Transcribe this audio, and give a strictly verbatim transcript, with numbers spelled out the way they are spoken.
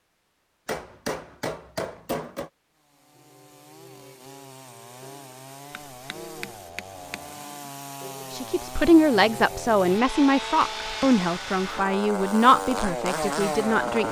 She keeps putting her legs up so and messing my frock. Bone health drunk by you would not be perfect if we did not drink